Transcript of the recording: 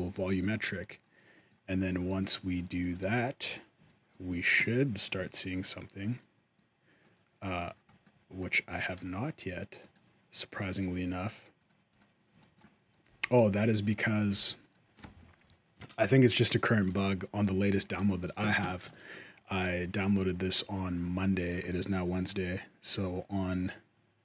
volumetric. And then once we do that, we should start seeing something, which I have not yet, surprisingly enough. Oh, that is because I think it's just a current bug on the latest download that I have. I downloaded this on Monday. It is now Wednesday. So on